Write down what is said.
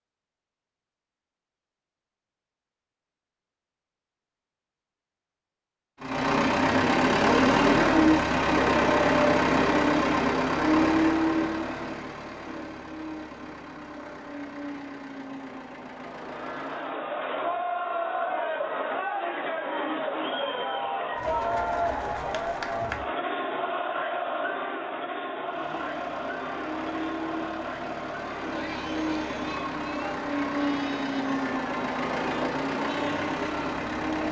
(no speech)